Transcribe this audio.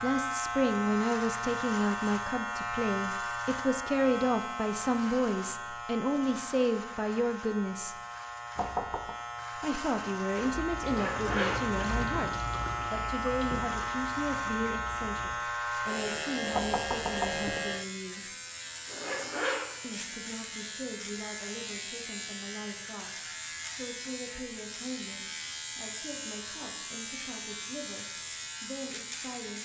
Last spring when I was taking out my cub to play, it was carried off by some boys, and only saved by your goodness. I thought you were intimate enough with me to know my heart, but today you have accused me of being eccentric, and I see how mistaken I have been in you. Things could not be filled without a little taken from a live rock, so to repay your kindness, I killed my cub and took out its liver. Then its sire